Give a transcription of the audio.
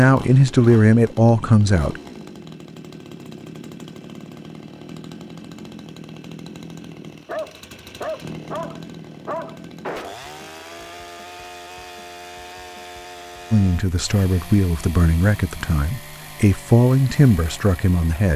Now in his delirium it all comes out. Clinging to the starboard wheel of the burning wreck at the time, a falling timber struck him on the head.